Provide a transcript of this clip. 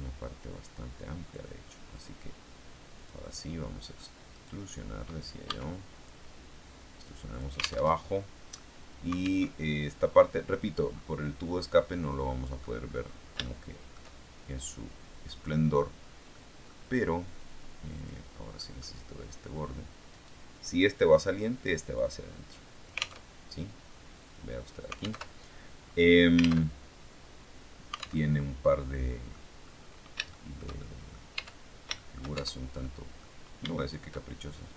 una parte bastante amplia de hecho, así que ahora sí vamos a extrusionar, decía yo, extrusionamos hacia abajo, y esta parte, repito, por el tubo de escape no lo vamos a poder ver como que en su esplendor, pero ahora sí necesito ver este borde. Si este va saliente, este va hacia adentro, ¿sí? Vea usted aquí, tiene un par de figuras un tanto, no voy a decir que caprichosas,